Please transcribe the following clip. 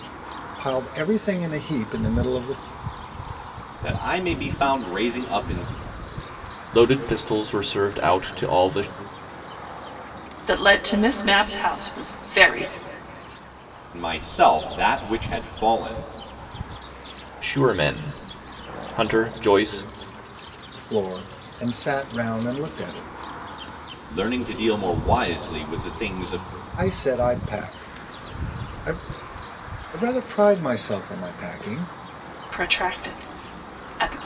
piled everything in a heap in the middle of the... That I may be found raising up in... Loaded pistols were served out to all the... That led to Miss Mapp's house was very... Myself, that which had fallen. Sure men. Hunter, Joyce... Floor, and sat round and looked at it. Learning to deal more wisely with the things of... I said I'd pack. I rather pride myself on my packing. Protracted.